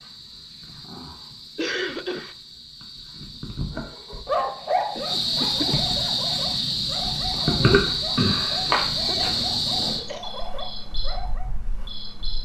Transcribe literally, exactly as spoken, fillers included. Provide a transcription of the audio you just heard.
(no speech)